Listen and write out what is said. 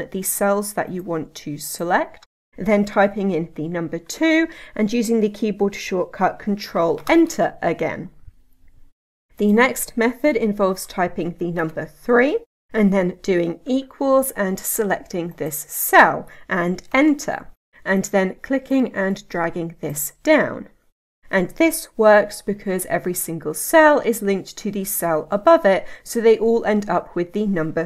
the cells that you want to select, then typing in the number 2 and using the keyboard shortcut Control-Enter again. The next method involves typing the number 3 and then doing equals and selecting this cell and Enter, and then clicking and dragging this down. And this works because every single cell is linked to the cell above it, so they all end up with the number